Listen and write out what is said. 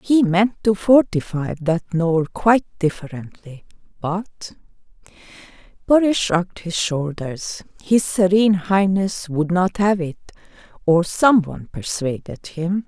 He meant to fortify that knoll quite differently, but Boris shrugged his shoulders. His Serene Highness would not have it, or someone persuaded him.